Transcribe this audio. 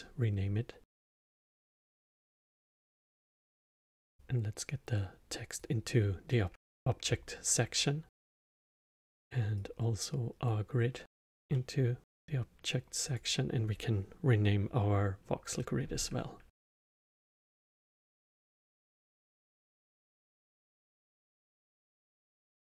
rename it. And let's get the text into the object section, and also our grid into the object section, and we can rename our voxel grid as well.